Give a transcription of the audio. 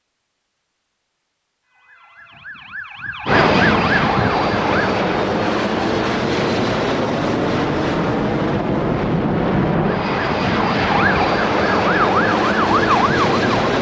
(no speech)